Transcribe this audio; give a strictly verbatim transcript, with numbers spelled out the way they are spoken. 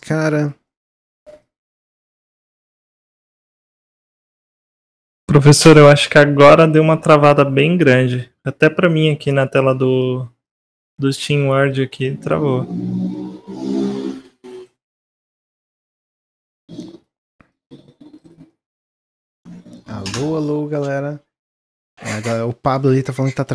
Cara... Professor, eu acho que agora deu uma travada bem grande. Até pra mim aqui na tela do, do SteamWord aqui, travou. Alô, alô, galera. É, o Pablo ali tá falando que tá